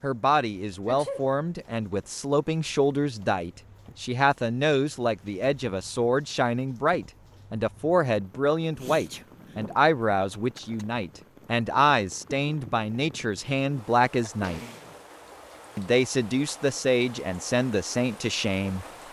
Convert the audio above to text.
Her body is well formed, and with sloping shoulders dight. She hath a nose like the edge of a sword shining bright, and a forehead brilliant white, and eyebrows which unite, and eyes stained by nature's hand black as night. They seduce the sage and send the saint to shame,